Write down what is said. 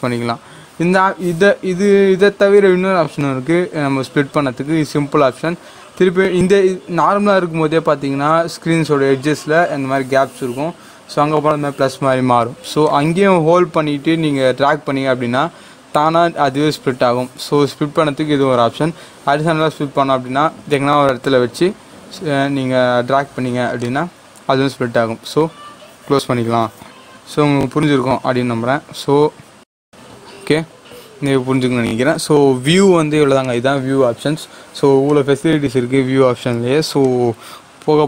பண்ணிக்கலாம். இதை தவிர இன்னொரு ஆப்ஷனும் இருக்குது நம்ம ஸ்ப்ளிட் பண்ணதுக்கு. Simple option. திருப்பி இந்த நார்மலாக இருக்கும்போதே பார்த்தீங்கன்னா ஸ்க்ரீன்ஸோட எட்ஜஸில் இந்த மாதிரி கேப்ஸ் இருக்கும். ஸோ அங்கே போனால் இந்த மாதிரி ப்ளஸ் மாதிரி மாறும். ஸோ அங்கேயும் ஹோல்ட் பண்ணிவிட்டு நீங்கள் ட்ராக் பண்ணிங்க அப்படின்னா தானாக அதுவே ஸ்ப்ளிட் ஆகும். ஸோ ஸ்ப்ளிட் பண்ணதுக்கு இது ஒரு ஆப்ஷன். அடிஷனலாக ஸ்ப்ளிட் பண்ணோம் அப்படின்னா எங்கன்னா ஒரு இடத்துல வச்சு நீங்கள் ட்ராக் பண்ணிங்க அப்படின்னா அதுவும் ஸ்ப்ளிட் ஆகும். ஸோ க்ளோஸ் பண்ணிக்கலாம். ஸோ உங்களுக்கு புரிஞ்சுருக்கும் அப்படின்னு நம்புகிறேன். ஸோ ஓகே, நீங்கள் புரிஞ்சுக்கணும்னு நினைக்கிறேன். ஸோ வியூ வந்து இவ்வளோ தாங்க. இதுதான் வியூ ஆப்ஷன்ஸ். ஸோ இவ்வளோ ஃபெசிலிட்டிஸ் இருக்குது வியூ ஆப்ஷன்லேயே. ஸோ போக